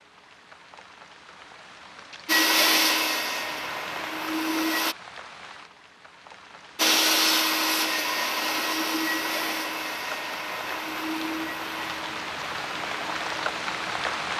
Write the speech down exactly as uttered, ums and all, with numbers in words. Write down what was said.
(no speech)